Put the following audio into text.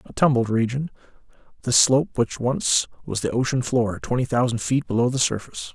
a tumbled region, this slope which once was the ocean floor, 20,000 feet below the surface.